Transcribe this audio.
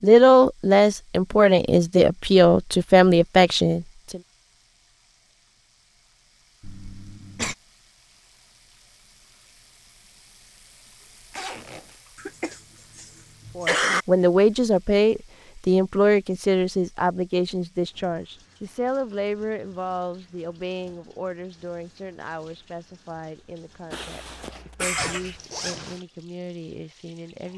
Little less important is the appeal to family affection. When the wages are paid, the employer considers his obligations discharged. The sale of labor involves the obeying of orders during certain hours specified in the contract. The first use in any community is seen in every